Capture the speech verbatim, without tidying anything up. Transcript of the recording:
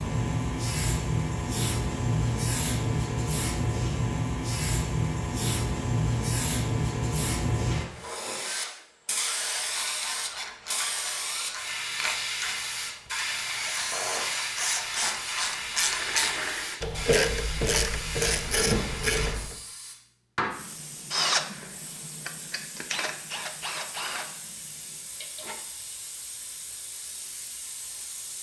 (no speech)